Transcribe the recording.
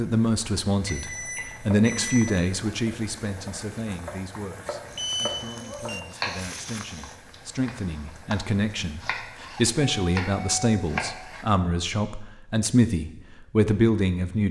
The most was wanted, and the next few days were chiefly spent in surveying these works and drawing plans for their extension, strengthening and connection, especially about the stables, armourer's shop and smithy, where the building of new